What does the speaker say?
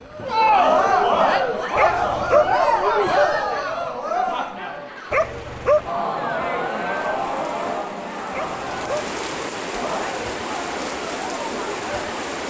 (no speech)